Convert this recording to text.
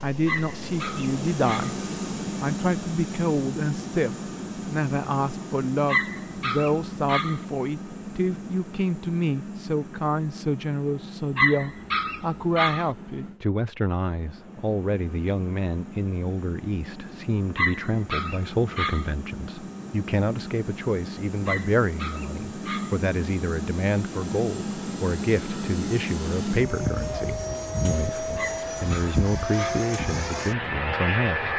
I did not cheat you, did I? I tried to be cold and stiff, never asked for love, though starving for it, till you came to me, so kind, so generous, so dear. How could I help it?" To Western eyes, already the young men in the older East seemed to be trampled by social conventions. You cannot escape a choice even by burying the money, for that is either a demand for gold or a gift to the issuer of paper currency, life, and there is no appreciation of its influence on health.